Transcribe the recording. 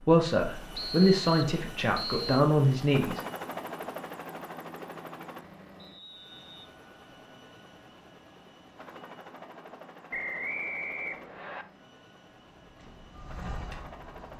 Well, sir, when this scientific chap got down on his knees,